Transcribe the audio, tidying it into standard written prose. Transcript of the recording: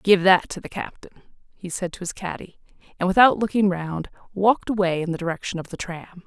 "Give that to the captain," he said to his caddy, and without looking round, walked away in the direction of the tram.